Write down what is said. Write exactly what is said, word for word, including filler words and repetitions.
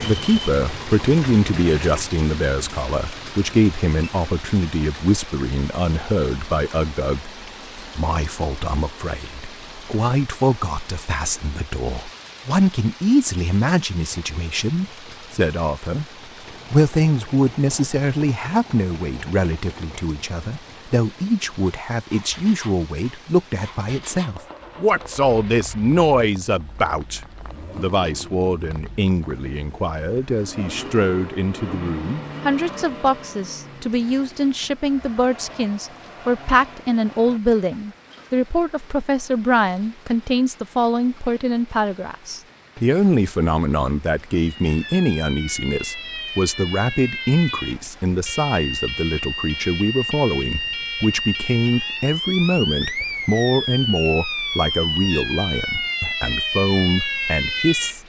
The keeper, pretending to be adjusting the bear's collar, which gave him an opportunity of whispering unheard by Uggug, "My fault, I'm afraid. Quite forgot to fasten the door." "One can easily imagine a situation," said Arthur, "where things would necessarily have no weight relatively to each other, though each would have its usual weight looked at by itself." "What's all this noise about?" the Vice Warden angrily inquired as he strode into the room. Hundreds of boxes, to be used in shipping the bird skins, were packed in an old building. The report of Professor Bryan contains the following pertinent paragraphs. The only phenomenon that gave me any uneasiness was the rapid increase in the size of the little creature we were following, which became every moment more and more like a real lion, and foam and hiss